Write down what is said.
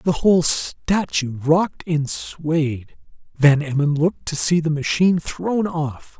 The whole statue rocked and swayed. Van Emmon looked to see the machine thrown off.